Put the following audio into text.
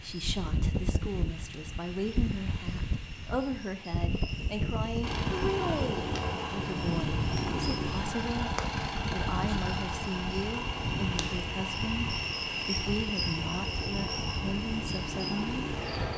She shocked the schoolmistress by waving her hat over her head and crying, "Hooray!" like a boy. "Is it possible that I might have seen you and your late husband if we had not left Hendon so suddenly?"